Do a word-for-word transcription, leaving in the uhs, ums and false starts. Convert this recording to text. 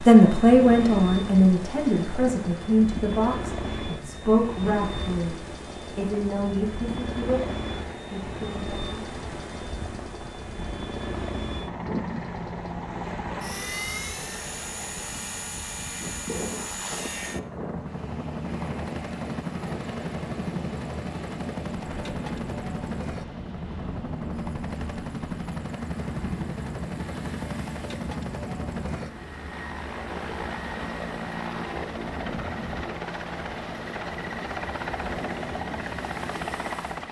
Then the play went on, and an attendant presently came to the box and spoke wrathfully. Is it no use to do it?